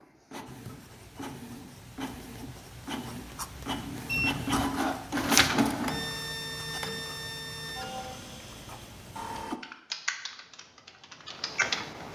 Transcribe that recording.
(no speech)